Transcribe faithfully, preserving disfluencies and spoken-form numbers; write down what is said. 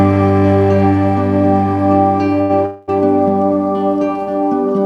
(no speech)